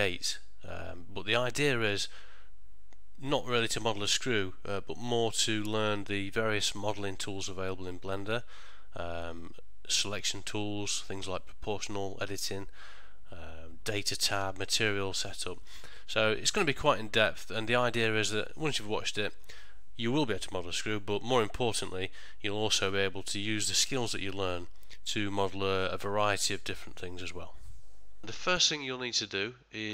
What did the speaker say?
8. But the idea is not really to model a screw, but more to learn the various modeling tools available in Blender, selection tools, things like proportional editing, data tab, material setup. So it's going to be quite in depth, and the idea is that once you've watched it, you will be able to model a screw, but more importantly you'll also be able to use the skills that you learn to model a variety of different things as well. The first thing you'll need to do is